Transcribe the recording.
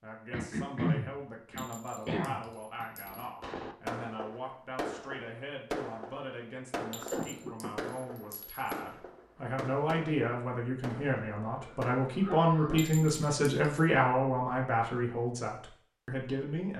I guess somebody held the counter by the bridle while I got off, and then I walked out straight ahead till I butted against the mesquite where my roan was tied. I have no idea whether you can hear me or not, but I will keep on repeating this message every hour while my battery holds out. You had given me